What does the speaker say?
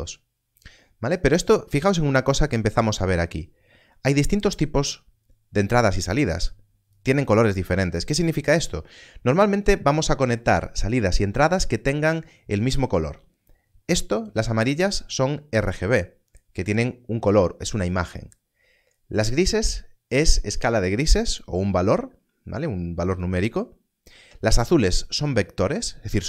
¿Vale? Pero esto, fijaos en una cosa que empezamos a ver aquí. Hay distintos tipos de entradas y salidas. Tienen colores diferentes. ¿Qué significa esto? Normalmente vamos a conectar salidas y entradas que tengan el mismo color. Esto, las amarillas, son RGB, que tienen un color, es una imagen. Las grises es escala de grises o un valor, ¿vale? Un valor numérico. Las azules son vectores, es decir,